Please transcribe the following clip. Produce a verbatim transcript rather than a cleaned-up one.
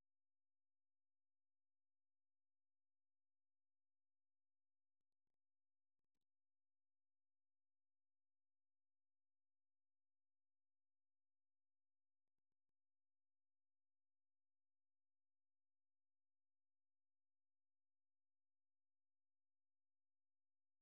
(no speech)